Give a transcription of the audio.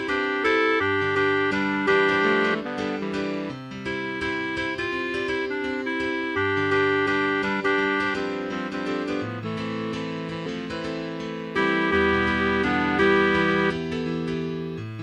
(no speech)